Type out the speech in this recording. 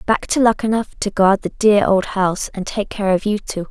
back to Luckenough to guard the dear old house and take care of you two.